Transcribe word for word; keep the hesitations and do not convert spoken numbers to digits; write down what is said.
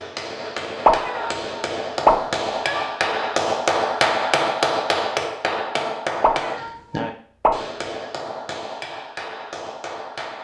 (no speech)